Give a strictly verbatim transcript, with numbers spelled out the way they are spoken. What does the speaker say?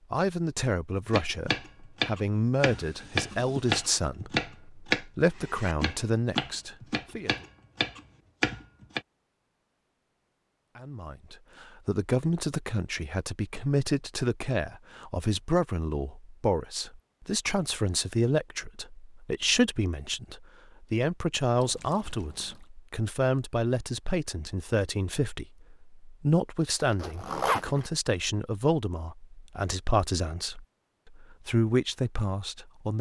Ivan the Terrible of Russia, having murdered his eldest son, left the crown to the next, Theodore. And mind that the government of the country had to be committed to the care of his brother-in-law, Boris. This transference of the electorate, it should be mentioned, the Emperor Charles afterwards confirmed by letters patent in thirteen fifty, notwithstanding the contestation of Voldemar and his partisans, through which they passed